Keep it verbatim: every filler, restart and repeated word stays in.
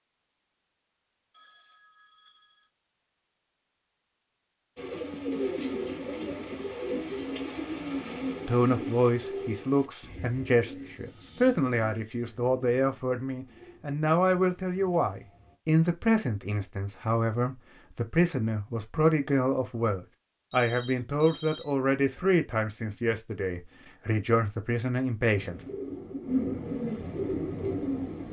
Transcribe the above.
Tone of voice, his looks and gestures. Certainly I refused all they offered me, and now I will tell you why. In the present instance, however, the prisoner was prodigal of wealth. "I have been told that already three times since yesterday," rejoined the prisoner impatiently.